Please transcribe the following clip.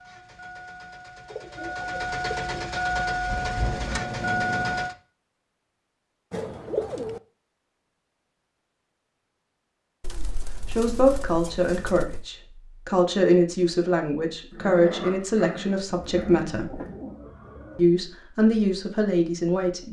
Shows both culture and courage. Culture in its use of language, courage in its selection of subject matter, and the use of her ladies-in-waiting.